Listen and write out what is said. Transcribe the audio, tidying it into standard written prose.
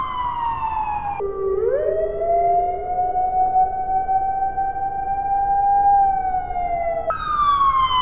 (no speech)